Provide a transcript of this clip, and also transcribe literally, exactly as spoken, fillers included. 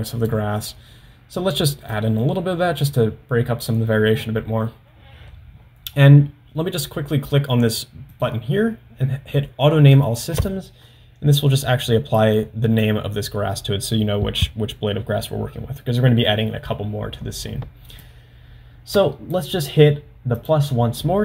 of the grass. So let's just add in a little bit of that just to break up some of the variation a bit more. And let me just quickly click on this button here and hit Auto Name All Systems. And this will just actually apply the name of this grass to it so you know which, which blade of grass we're working with, because we're going to be adding a couple more to this scene. So let's just hit the plus once more